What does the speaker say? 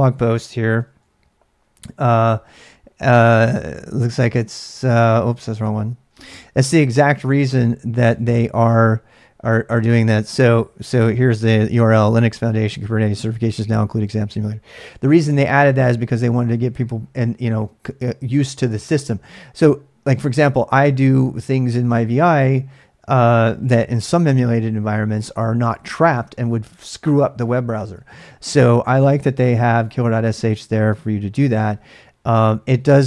blog post here. Looks like it's oops, that's the wrong one. That's the exact reason that they are doing that. So here's the URL: Linux Foundation Kubernetes certifications now include Exam Simulator. The reason they added that is because they wanted to get people used to the system. So like, for example, I do things in my VI that in some emulated environments are not trapped and would screw up the web browser. So I like that they have killer.sh there for you to do that. It does